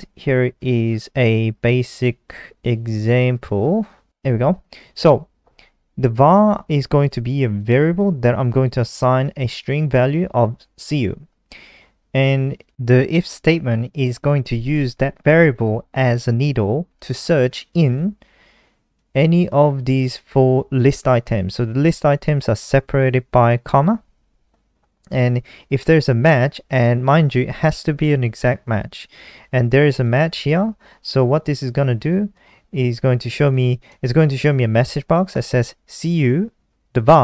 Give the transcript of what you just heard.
Here is a basic example. There we go. So the var is going to be a variable that I'm going to assign a string value of cu. And the if statement is going to use that variable as a needle to search in any of these 4 list items. So the list items are separated by comma. And if there's a match, and mind you, it has to be an exact match, and there is a match here, so what this is going to do is going to show me a message box that says cu, the var